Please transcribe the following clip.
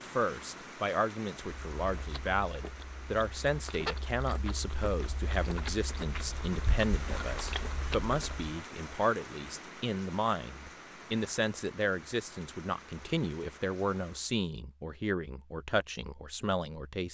First, by arguments which are largely valid, that our sense data cannot be supposed to have an existence independent of us, but must be, in part at least, in the mind, in the sense that their existence would not continue if there were no seeing, or hearing, or touching, or smelling, or tasting.